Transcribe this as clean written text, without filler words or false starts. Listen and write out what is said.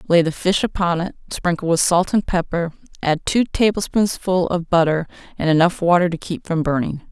Lay the fish upon it, sprinkle with salt and pepper, add 2 tablespoonfuls of butter and enough water to keep from burning.